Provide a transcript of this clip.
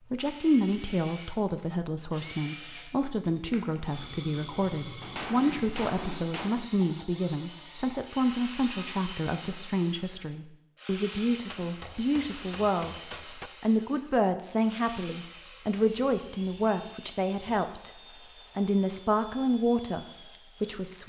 rejecting many tales told of the Headless Horseman, most of them too grotesque to be recorded. One truthful episode must needs be given, since it forms an essential chapter of this strange history. It was a beautiful, beautiful world, and the good birds sang happily and rejoiced in the work which they had helped, and in the sparkling water, which was sweet